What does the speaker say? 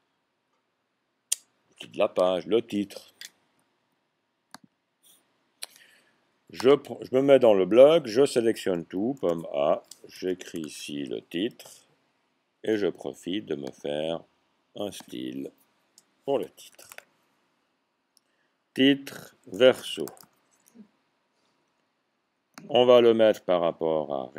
le titre de la page, le titre. Je me mets dans le bloc, je sélectionne tout, pomme A, j'écris ici le titre, et je profite de me faire un style pour le titre. Titre verso. On va le mettre par rapport à